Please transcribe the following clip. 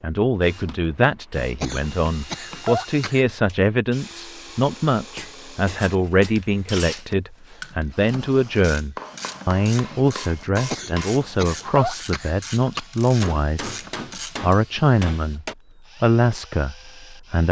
and all they could do that day, he went on, was to hear such evidence, not much, as had already been collected, and then to adjourn, lying also dressed and also across the bed, not longwise, are a Chinaman, a Lascar, and